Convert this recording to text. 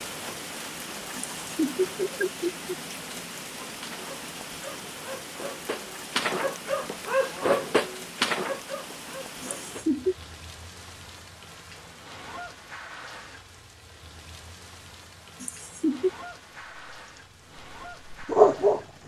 (no speech)